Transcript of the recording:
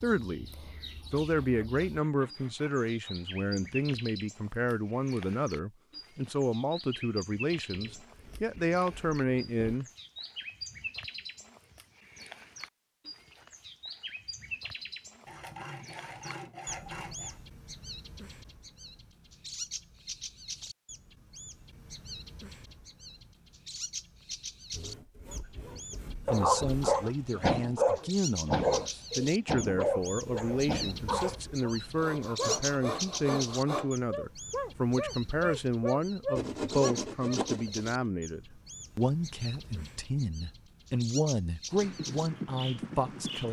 Thirdly, though there be a great number of considerations wherein things may be compared one with another, and so a multitude of relations, yet they all terminate in and the sons laid their hands again on the oars. The nature, therefore, of relation consists in the referring or comparing two things one to another, from which comparison one of both comes to be denominated. 1 cat and 10, and 1 great one-eyed fox